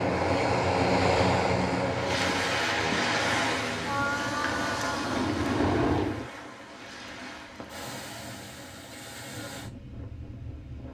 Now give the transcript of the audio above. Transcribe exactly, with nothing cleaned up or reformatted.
(no speech)